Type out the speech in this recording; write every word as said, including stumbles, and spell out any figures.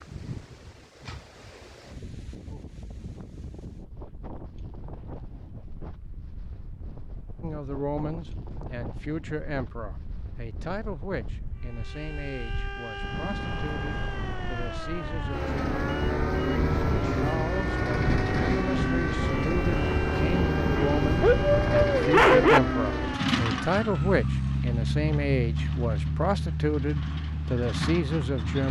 Of the Romans and future emperor, a title which in the same age was prostituted to the Caesars of Greece. Charles was unanimously saluted king of the Romans and future emperor, a title which in the same age was prostituted to the Caesars of Germany.